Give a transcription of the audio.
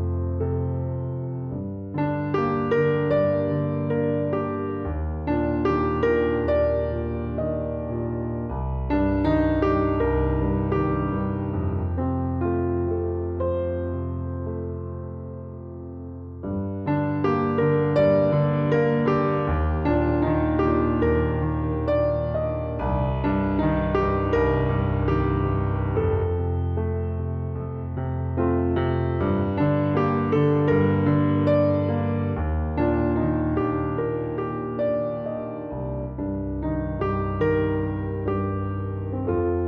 (no speech)